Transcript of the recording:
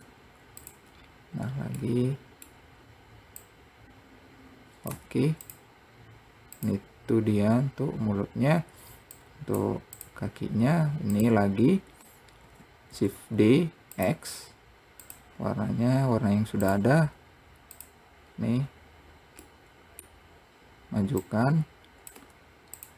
Nah, lagi. Oke. Itu dia untuk mulutnya. Untuk kakinya ini lagi Shift D, X. Warnanya warna yang sudah ada. Nih. Majukan.